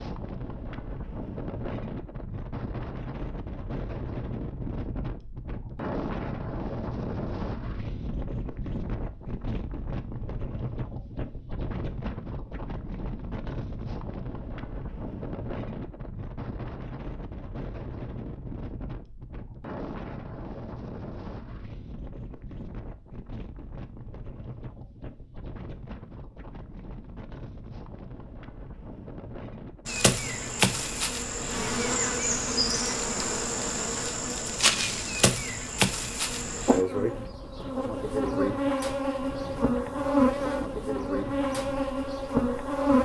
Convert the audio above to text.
Right.